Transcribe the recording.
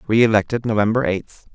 re-elected November 8th.